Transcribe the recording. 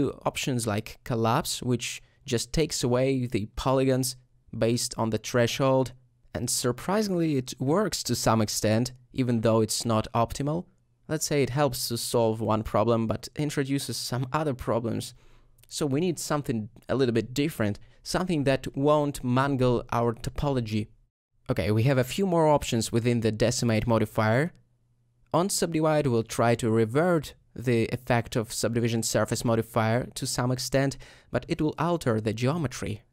options like collapse, which just takes away the polygons based on the threshold, and surprisingly it works to some extent, even though it's not optimal. Let's say it helps to solve one problem, but introduces some other problems. So we need something a little bit different, something that won't mangle our topology. Okay, we have a few more options within the decimate modifier. On subdivide, we'll try to revert the effect of subdivision surface modifier to some extent, but it will alter the geometry.